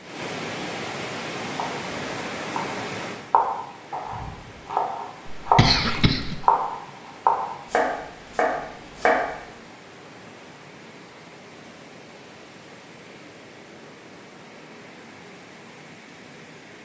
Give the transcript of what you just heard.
(no speech)